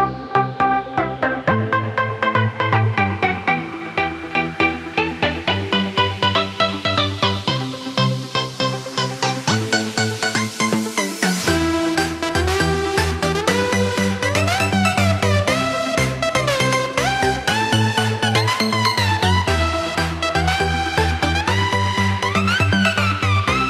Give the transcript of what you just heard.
(no speech)